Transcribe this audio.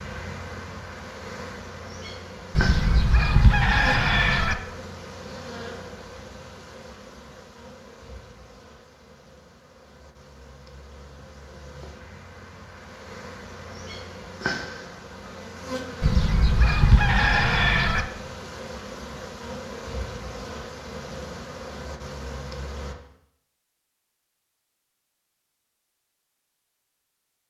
(no speech)